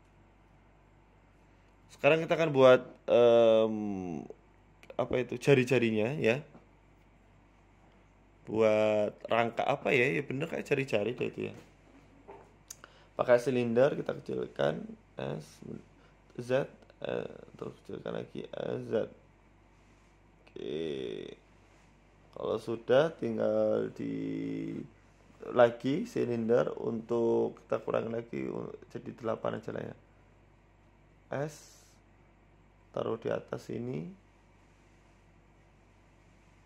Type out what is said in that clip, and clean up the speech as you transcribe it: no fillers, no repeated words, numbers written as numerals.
Sekarang kita akan buat jari-jarinya ya. Buat rangka apa ya? Ya bener kayak jari-jari deh itu ya. Pakai silinder kita kecilkan Z, terus kecilkan lagi Z. Oke. Kalau sudah tinggal lagi silinder untuk kita kurangin lagi jadi 8 aja lah ya. S taruh di atas ini.